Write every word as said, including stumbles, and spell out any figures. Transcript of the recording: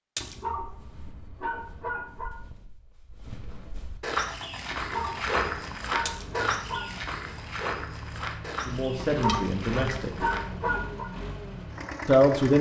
more sedentary and domestic. Cells within